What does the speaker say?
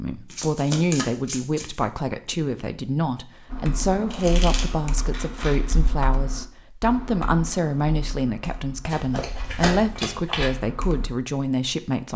for they knew they would be whipped by Claggett Chew if they did not, and so hauled up the baskets of fruits and flowers, dumped them unceremoniously in the captain's cabin, and left as quickly as they could to rejoin their shipmates